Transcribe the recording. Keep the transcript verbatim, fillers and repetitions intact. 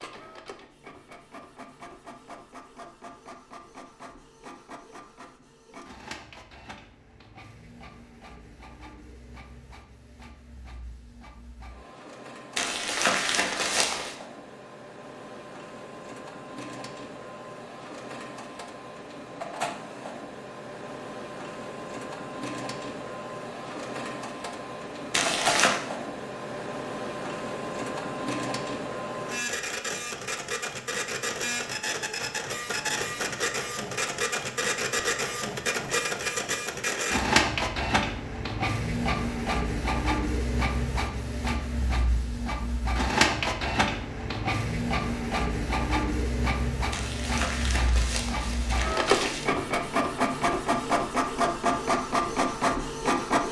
(no speech)